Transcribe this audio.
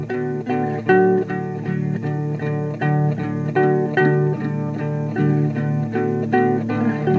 (no speech)